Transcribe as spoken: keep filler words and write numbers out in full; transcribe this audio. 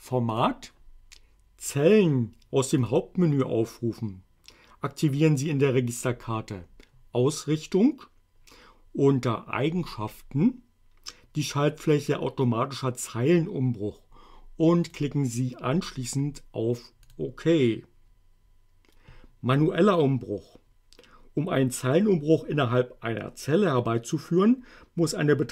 Format: Zellen aus dem Hauptmenü aufrufen. Aktivieren Sie in der Registerkarte Ausrichtung, unter Eigenschaften die Schaltfläche automatischer Zeilenumbruch und klicken Sie anschließend auf OK. Manueller Umbruch. Um einen Zeilenumbruch innerhalb einer Zelle herbeizuführen, muss eine